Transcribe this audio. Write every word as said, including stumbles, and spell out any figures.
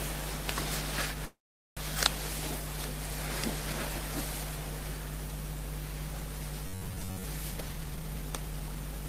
(no speech)